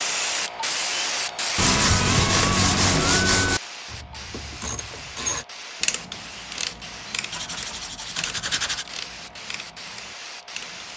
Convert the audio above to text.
(no speech)